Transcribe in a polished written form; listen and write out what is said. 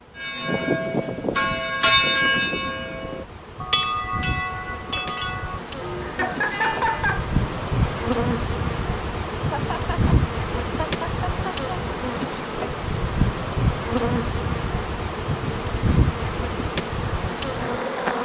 (no speech)